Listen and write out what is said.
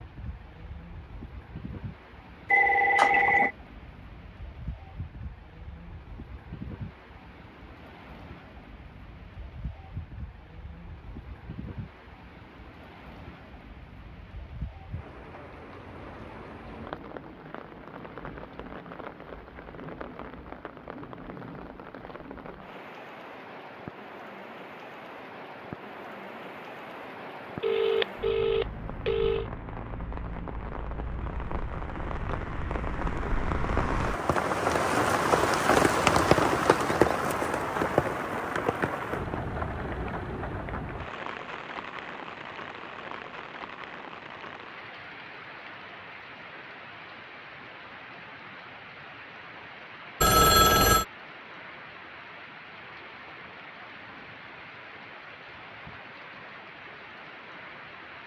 (no speech)